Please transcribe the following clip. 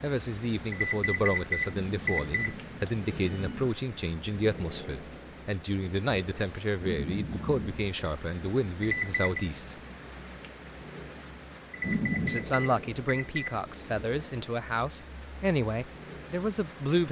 Ever since the evening before, the barometer suddenly falling had indicated an approaching change in the atmosphere, and during the night the temperature varied, the cold became sharper, and the wind veered to the southeast. It's unlucky to bring peacock's feathers into a house. Anyway, there was a blue